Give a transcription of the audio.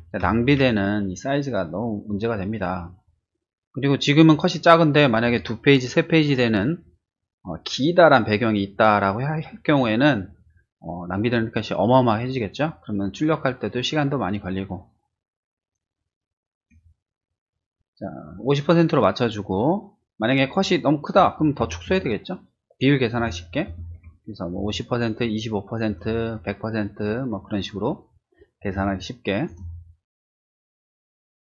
낭비되는 이 사이즈가 너무 문제가 됩니다. 그리고 지금은 컷이 작은데 만약에 2페이지, 3페이지 되는 기다란 배경이 있다라고 할 경우에는 낭비되는 컷이 어마어마해지겠죠. 그러면 출력할 때도 시간도 많이 걸리고. 자, 50%로 맞춰주고, 만약에 컷이 너무 크다 그럼 더 축소해야 되겠죠. 비율 계산하기 쉽게. 그래서 뭐 50%, 25%, 100% 뭐 그런 식으로 계산하기 쉽게.